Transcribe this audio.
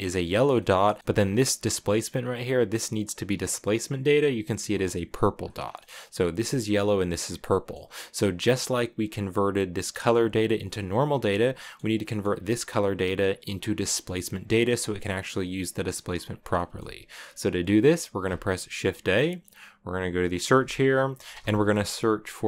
is a yellow dot, but then this displacement right here, this needs to be displacement data. You can see it is a purple dot. So this is yellow and this is purple. So just like we converted this color data into normal data, we need to convert this color data into displacement data so it can actually use the displacement properly. So to do this, we're going to press Shift A. We're going to go to the search here and we're going to search for